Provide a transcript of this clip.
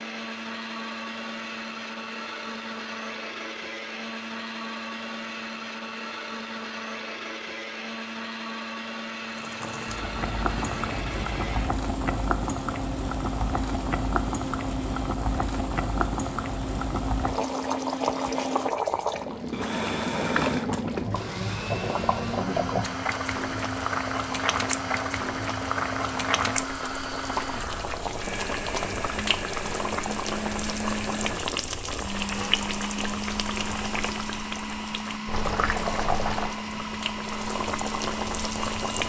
(no speech)